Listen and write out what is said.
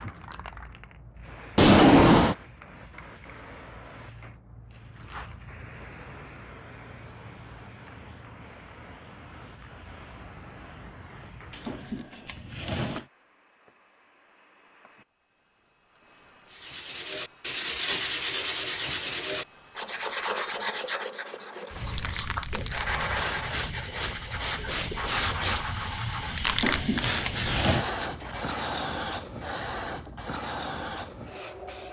(no speech)